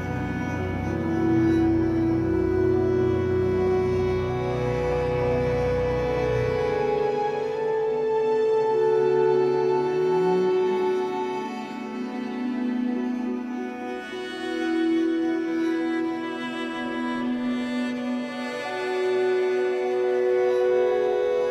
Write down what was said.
(no speech)